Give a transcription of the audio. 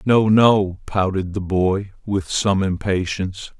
No, no, pouted the boy with some impatience.